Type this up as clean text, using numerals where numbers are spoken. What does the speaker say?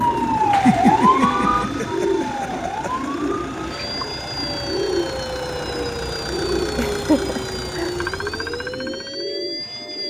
(no speech)